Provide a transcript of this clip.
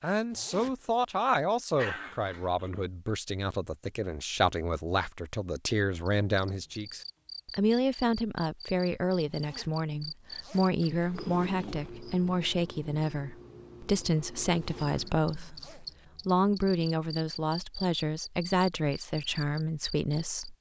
"And so thought I also," cried Robin Hood, bursting out of the thicket and shouting with laughter till the tears ran down his cheeks. Amelia found him up very early the next morning, more eager, more hectic, and more shaky than ever. Distance sanctifies both. Long brooding over those lost pleasures exaggerates their charm and sweetness.